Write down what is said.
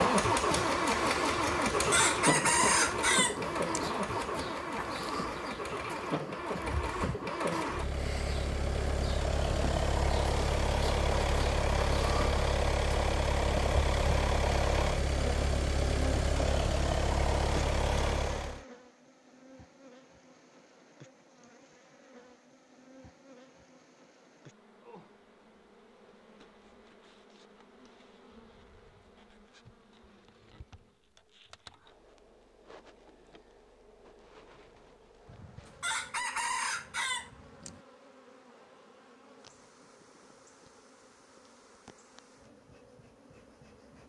(no speech)